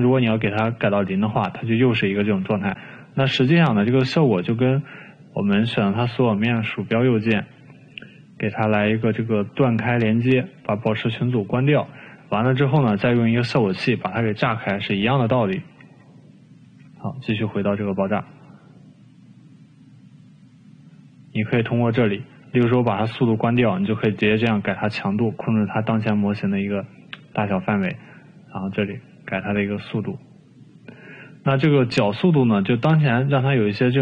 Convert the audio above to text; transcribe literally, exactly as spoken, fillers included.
如果你要给它改到零的话，它就又是一个这种状态。那实际上呢，这个效果就跟我们选它所有面鼠标右键，给它来一个这个断开连接，把保持群组关掉，完了之后呢，再用一个效果器把它给炸开，是一样的道理。好，继续回到这个爆炸，你可以通过这里，例如说把它速度关掉，你就可以直接这样改它强度，控制它当前模型的一个大小范围，然后这里改它的一个速度。那这个角速度呢，就当前让它有一些这